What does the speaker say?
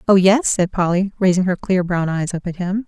"Oh, yes," said Polly, raising her clear brown eyes up at him.